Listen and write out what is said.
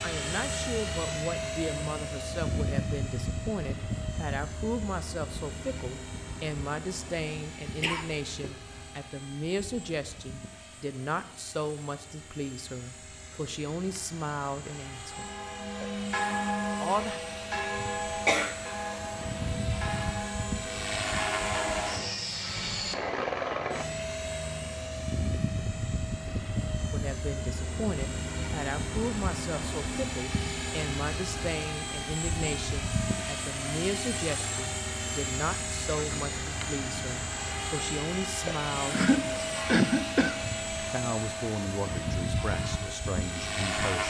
I am not sure but what dear mother herself would have been disappointed had I proved myself so fickle, and my disdain and indignation at the mere suggestion did not so much displease her, for she only smiled and answered, would have been disappointed had I proved myself so fickle, and my disdain and indignation at the mere suggestion did not so much displease her, for she only smiled and answered. Cal was born in Roderick to his breast a strange, imperishable